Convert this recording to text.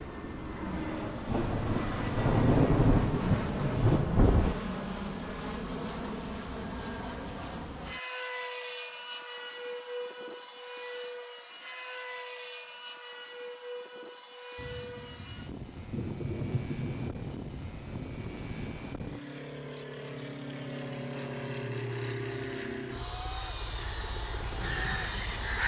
(no speech)